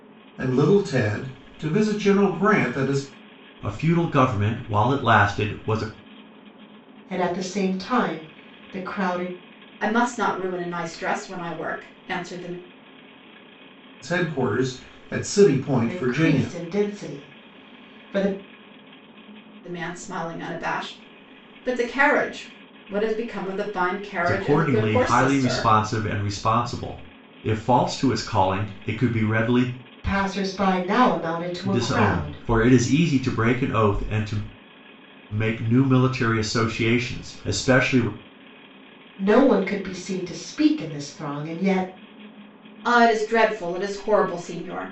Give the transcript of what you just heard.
and little Ted to visit General Grant that his feudal government, while it lasted, was a... And at the same time, the crowded... I must not ruin a nice dress when I work, answered the... headquarters at City Point, Virginia. Increased in density. For the man smiling unabashed. But the carriage, what has become of the fine carriage? It's accordingly highly responsive and responsible. If false to its calling, it could be readily... Passers-by now amounted to a crowd. For it is easy to break an oath and to make new military associations, especially... No one could be seen to speak in this throng, and yet... Ah, it is dreadful, it is horrible, Signor.